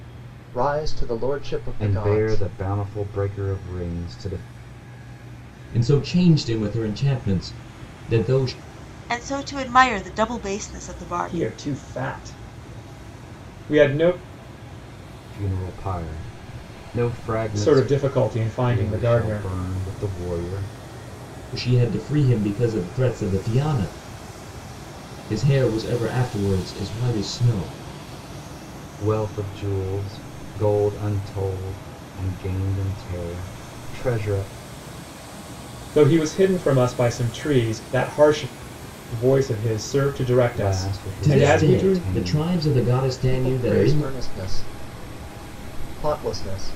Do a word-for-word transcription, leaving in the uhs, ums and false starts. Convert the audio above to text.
Rise to the lordship of the and gods. And bear the bountiful breaker of rings to the... And so changed him with her enchantments, that those... And so to admire the double baseness of the bargain. You're too fat. We had no... Funeral pyre. No fragments... Sort of difficulty in finding the gardener. Burned with the warrior. She had to free him because of the threats of the Fianna. His hair was ever afterwards as white as snow. Wealth of jewels, gold untold, and gained in terror, treasure. Though he was hidden from us by some trees, that harsh voice of his served to direct us. To this day, the tribes of the goddess Danu that are in earnestness, thoughtlessness,